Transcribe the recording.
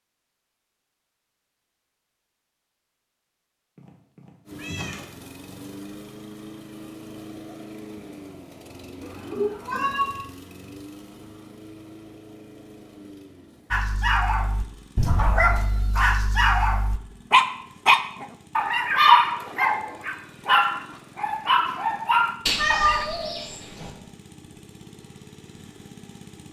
(no speech)